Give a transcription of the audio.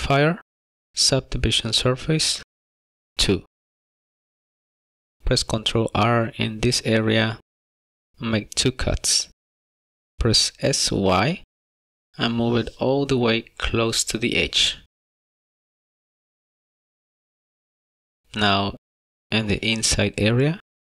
Fire, subdivision surface 2. Press Ctrl R in this area and make 2 cuts. Press SY and move it all the way close to the edge. Now in the inside area,